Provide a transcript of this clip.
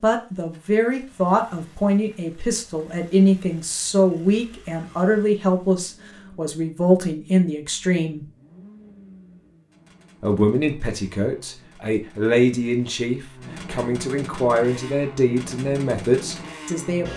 but the very thought of pointing a pistol at anything so weak and utterly helpless was revolting in the extreme. A woman in petticoats, a lady-in-chief, coming to inquire into their deeds and their methods. As they